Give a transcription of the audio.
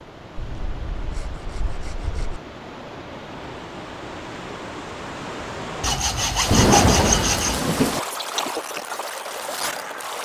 (no speech)